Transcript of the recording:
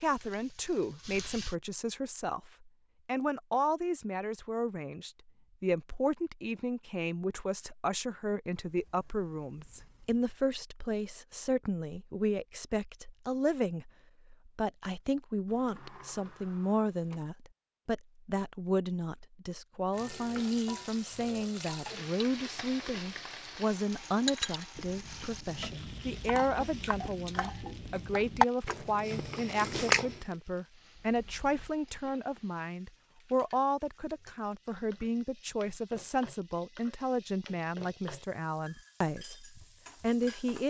Catherine, too, made some purchases herself, and when all these matters were arranged, the important evening came which was to usher her into the upper rooms. In the first place, certainly, we expect a living, but I think we want something more than that. But that would not disqualify me from saying that road sweeping was an unattractive profession. The air of a gentlewoman, a great deal of quiet, inactive good temper, and a trifling turn of mind were all that could account for her being the choice of a sensible, intelligent man like Mr. Allen. And if he